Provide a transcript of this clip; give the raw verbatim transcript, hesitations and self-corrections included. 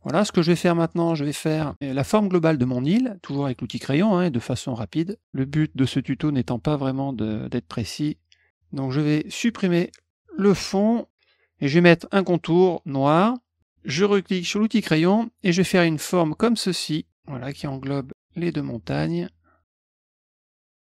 Voilà, ce que je vais faire maintenant, je vais faire la forme globale de mon île, toujours avec l'outil crayon, hein, de façon rapide. Le but de ce tuto n'étant pas vraiment d'être précis. Donc je vais supprimer le fond et je vais mettre un contour noir. Je reclique sur l'outil crayon et je vais faire une forme comme ceci, voilà, qui englobe les deux montagnes.